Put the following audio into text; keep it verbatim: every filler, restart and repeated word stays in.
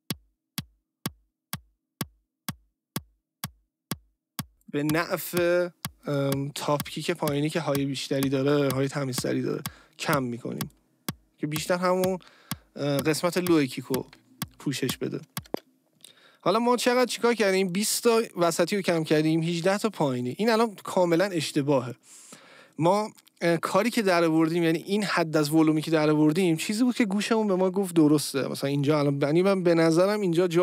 به نفع تاپ کیک پایینی که های بیشتری داره، های تمیزتری داره، کم میکنیم که بیشتر همون قسمت لو کیکو پوشش بده. حالا ما چقدر چیکار کردیم؟ بیست تا وسطی رو کم کردیم، هجده تا پایینی. این الان کاملا اشتباهه. ما کاری که در آوردیم، یعنی این حد از ولومی که در آوردیم، چیزی بود که گوشمون به ما گفت درسته. مثلا اینجا الان یعنی من به نظرم اینجا جا